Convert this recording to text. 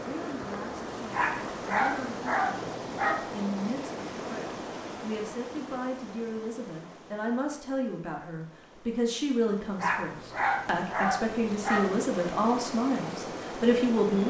In the midst of the prayer, we have said goodbye to dear Elizabeth, and I must tell you about her, because she really comes first. Expecting to see Elizabeth all smiles, but if you will believe